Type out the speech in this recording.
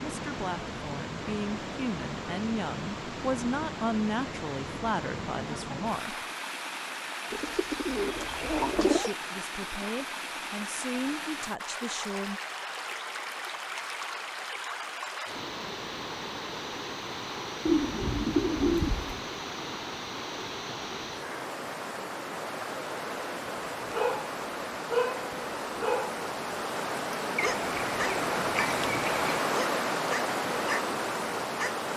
Mr. Blackthorn, being human and young, was not unnaturally flattered by this remark. The ship was prepared, and soon he touched the shore.